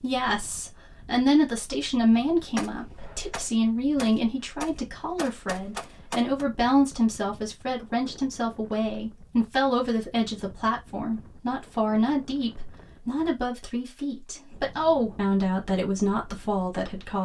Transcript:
Yes. And then at the station a man came up, tipsy and reeling, and he tried to collar Fred, and overbalanced himself as Fred wrenched himself away and fell over the edge of the platform. Not far, not deep, not above 3 feet. But oh! Found out that it was not the fall that had caused